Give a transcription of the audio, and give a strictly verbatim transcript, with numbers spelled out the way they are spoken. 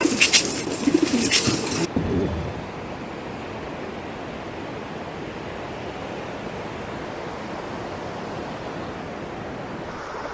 (no speech)